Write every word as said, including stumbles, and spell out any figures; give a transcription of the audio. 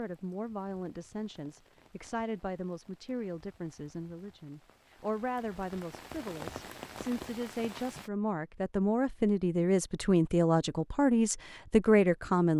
of more violent dissensions excited by the most material differences in religion, or rather by the most frivolous, since it is a just remark that the more affinity there is between theological parties, the greater common